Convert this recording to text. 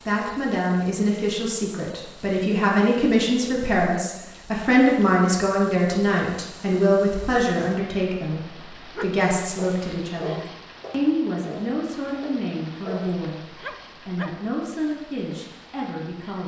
That, madame, is an official secret, but if you have any commissions for Paris, a friend of mine is going there to-night, and will with pleasure undertake them." The guests looked at each other. Amy was at no sort of a name for a boy, and that no son of his should ever be called